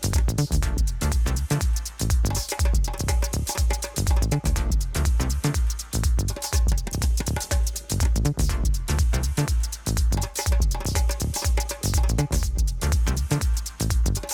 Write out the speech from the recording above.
(no speech)